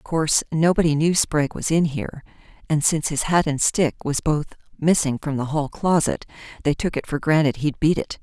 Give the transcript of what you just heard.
Course, nobody knew Sprague was in here, and since his hat and stick was both missing from the hall closet, they took it for granted he'd beat it.